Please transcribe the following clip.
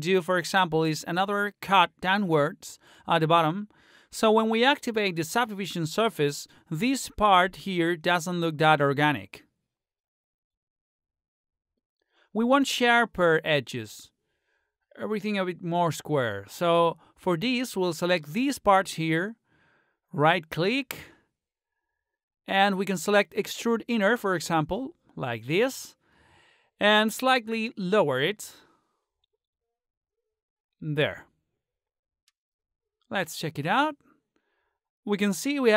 do, for example, is another cut downwards at the bottom. So when we activate the subdivision surface, this part here doesn't look that organic. We want sharper edges, everything a bit more square. So for this, we'll select these parts here, right-click, and we can select Extrude Inner, for example, like this, and slightly lower it. There. Let's check it out. We can see we